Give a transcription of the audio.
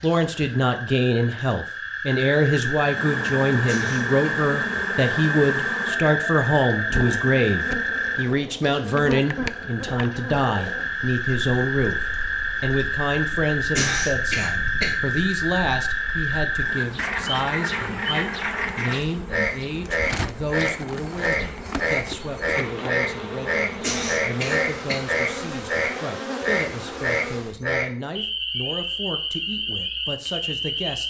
Law rence did not gain in health, and ere his wife would join him he wrote her that he would start for home to his grave. He reached Mount Ver non in time to die 'neath his own roof, and with kind friends at his bed side. For these last he had to give size and height, name and age of those who would await him. Death swept through the ranks of the red coats. The American guns were seized with fright. All that was spared him was not a knife nor a fork to eat with, but such as the guests